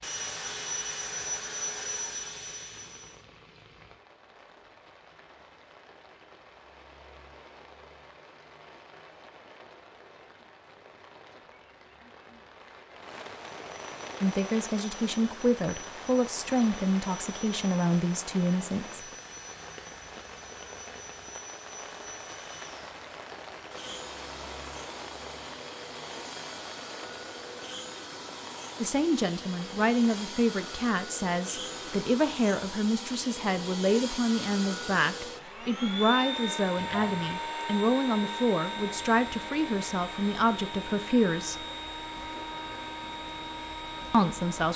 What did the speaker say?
Vigorous vegetation quivered, full of strength and intoxication around these two innocents. The same gentleman, writing of a favourite cat, says that if a hair of her mistress's head were laid upon the animal's back, it would writhe as though in agony, and rolling on the floor, would strive to free herself from the object of her fears. Themselves